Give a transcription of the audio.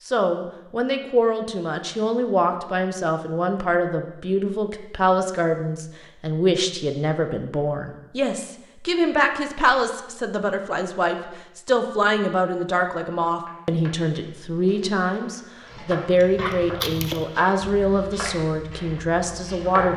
So, when they quarreled too much, he only walked by himself in one part of the beautiful palace gardens and wished he had never been born. "Yes, give him back his palace," said the butterfly's wife, still flying about in the dark like a moth. And he turned it 3 times. The very great angel Azrael of the sword came dressed as a water